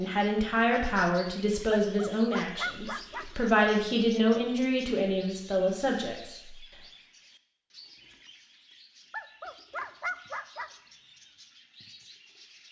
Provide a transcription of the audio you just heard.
had entire power to dispose of his own actions, provided he did no injury to any of his fellow subjects.